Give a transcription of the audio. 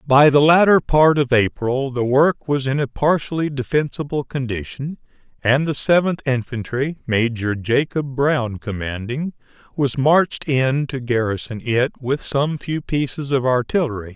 By the latter part of April, the work was in a partially defensible condition, and the 7th Infantry, Major Jacob Brown commanding, was marched in to garrison it with some few pieces of artillery.